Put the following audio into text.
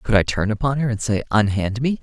Could I turn upon her and say, "Unhand me"?